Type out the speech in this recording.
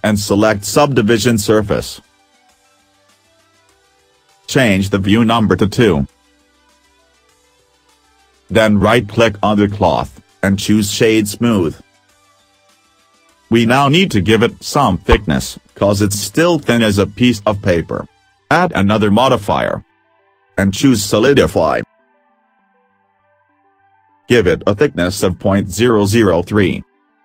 and select Subdivision Surface. Change the view number to 2. Then right-click on the cloth, and choose Shade Smooth. We now need to give it some thickness, cause it's still thin as a piece of paper. Add another modifier. And choose Solidify. Give it a thickness of 0.003.